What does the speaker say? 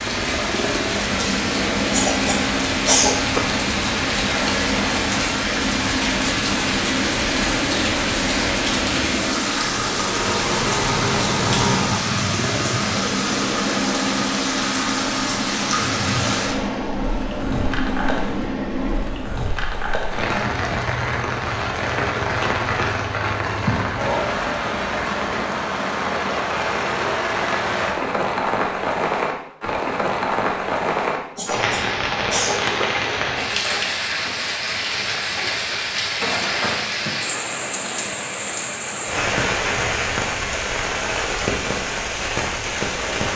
(no speech)